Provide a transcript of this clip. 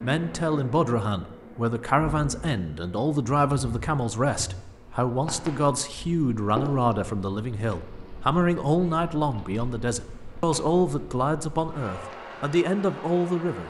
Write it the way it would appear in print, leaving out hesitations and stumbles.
Men tell in Bodrahan, where the caravans end and all the drivers of the camels rest, how once the gods hewed Ranarada from the living hill, hammering all night long beyond the desert, because all that glides upon earth, and the end of all the rivers,